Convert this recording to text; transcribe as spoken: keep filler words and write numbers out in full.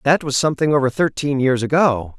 That was something over thirteen years ago.